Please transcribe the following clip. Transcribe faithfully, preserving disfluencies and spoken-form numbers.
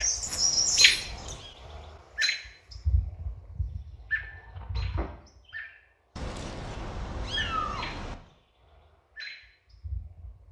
(no speech)